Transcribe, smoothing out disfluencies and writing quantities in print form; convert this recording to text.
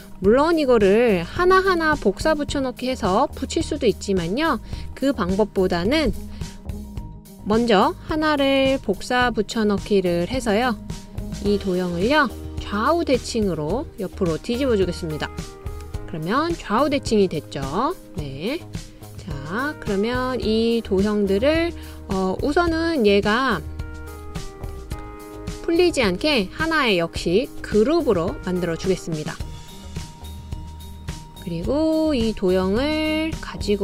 물론 이거를 하나하나 복사 붙여넣기 해서 붙일 수도 있지만요, 그 방법보다는 먼저 하나를 복사 붙여넣기를 해서요, 이 도형을요 좌우 대칭으로 옆으로 뒤집어 주겠습니다. 그러면 좌우 대칭이 됐죠. 네. 자, 그러면 이 도형들을 우선은 얘가 풀리지 않게 하나의 역시 그룹으로 만들어 주겠습니다. 그리고 이 도형을 가지고